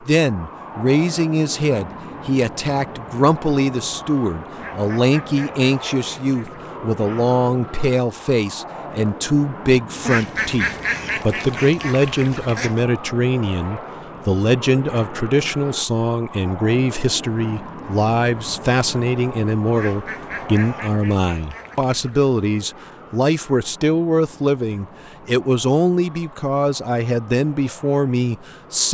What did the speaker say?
Then, raising his head, he attacked Grumpily the steward, a lanky, anxious youth with a long, pale face and 2 big front teeth. But the great legend of the Mediterranean, the legend of traditional song and grave history, lives fascinating and immortal in our mind. Possibilities, life were still worth living. It was only because I had then before me